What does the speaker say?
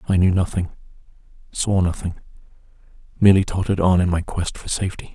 I knew nothing, saw nothing, merely tottered on in my quest for safety.